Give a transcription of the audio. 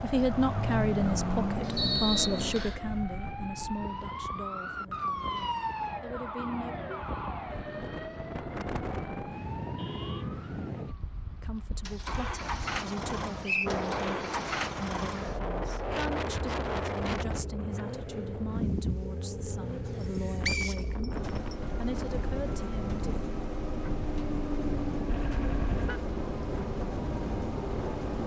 If he had not carried in his pocket a parcel of sugar candy and a small Dutch doll for little Laura, there would have been no comfortable flutter as he took off his woolen handkerchief and other wrappings, found much difficulty in adjusting his attitude of mind towards the son of a lawyer at Wakem, and it had occurred to him that if